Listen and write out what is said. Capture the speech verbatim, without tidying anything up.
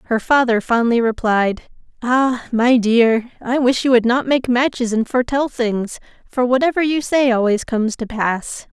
Her father fondly replied, "Ah, my dear, I wish you would not make matches and foretell things, for whatever you say always comes to pass."